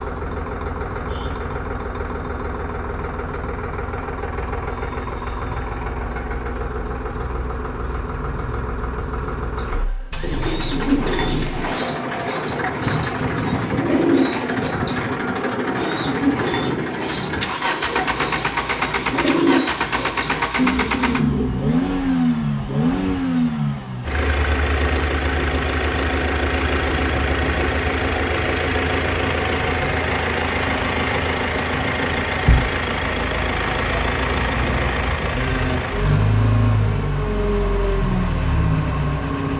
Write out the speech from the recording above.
(no speech)